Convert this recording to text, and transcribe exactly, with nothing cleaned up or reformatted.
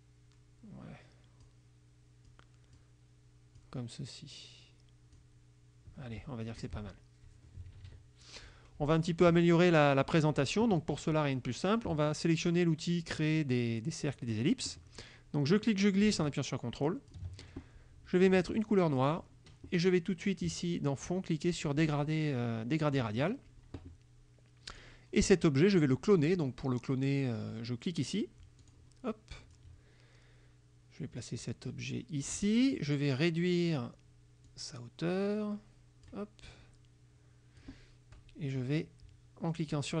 Ouais. Comme ceci. Allez, on va dire que c'est pas mal. On va un petit peu améliorer la, la présentation. Donc pour cela, rien de plus simple. On va sélectionner l'outil créer des, des cercles et des ellipses. Donc je clique, je glisse en appuyant sur contrôle. Je vais mettre une couleur noire. Et je vais tout de suite ici dans fond cliquer sur dégradé, euh, dégradé radial. Et cet objet, je vais le cloner. Donc pour le cloner, euh, je clique ici. Hop. Je vais placer cet objet ici. Je vais réduire sa hauteur. Hop. Et je vais, en cliquant sur